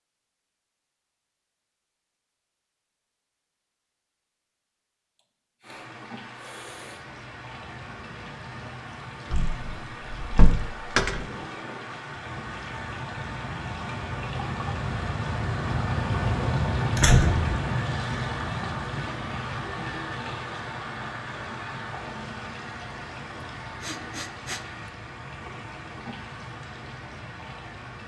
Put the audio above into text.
(no speech)